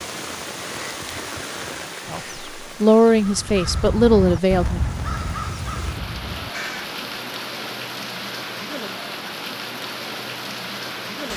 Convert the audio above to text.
lowering his face, but little it availed him.